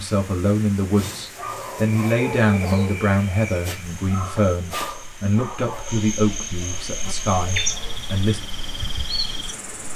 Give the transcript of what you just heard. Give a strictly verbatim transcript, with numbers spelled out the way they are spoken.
himself alone in the woods. Then he lay down among the brown heather and green fern, and looked up through the oak leaves at the sky, and listened.